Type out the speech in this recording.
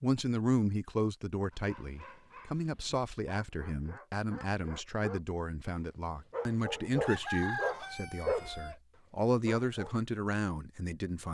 Once in the room, he closed the door tightly. Coming up softly after him, Adam Adams tried the door and found it locked. "Not much to interest you," said the officer. "All of the others have hunted around, and they didn't find